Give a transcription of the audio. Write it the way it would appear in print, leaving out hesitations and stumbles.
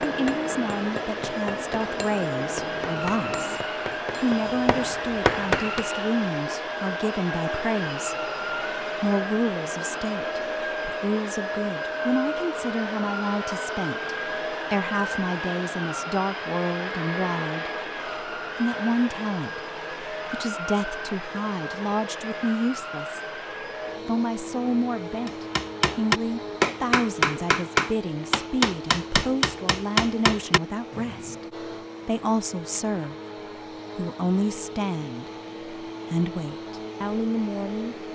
envies none that chance doth raise or loss, who never understood how deepest wounds are given by praise, nor rules of state, but rules of good. When I consider how my light is spent, ere half my days in this dark world and wide, and that one talent, which is death to hide, lodged with me useless, though my soul more bent, kingly, thousands at his bidding speed and post o'er land and ocean without rest, they also serve, who only stand and wait. Down in the morning,